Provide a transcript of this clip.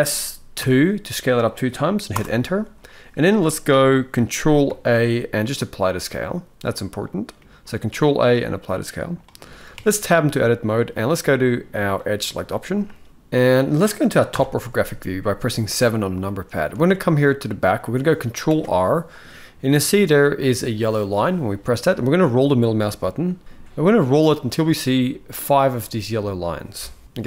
S2 to scale it up 2 times and hit enter. And then let's go Control A and just apply to scale. That's important. So Control A and apply to scale. Let's tab into edit mode and let's go to our edge select option. And let's go into our top orthographic view by pressing 7 on the number pad. We're going to come here to the back. We're going to go Control R. And you'll see there is a yellow line when we press that. And we're going to roll the middle mouse button. And we're going to roll it until we see 5 of these yellow lines.